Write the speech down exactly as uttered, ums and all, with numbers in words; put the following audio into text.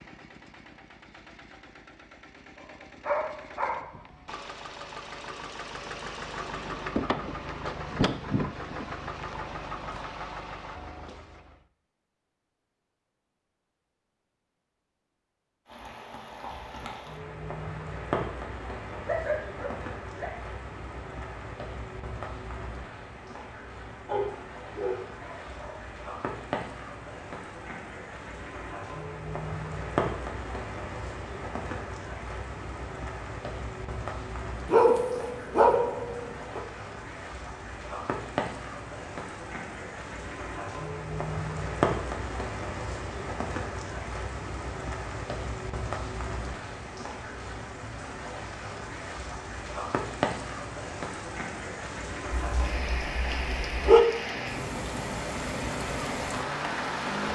(no speech)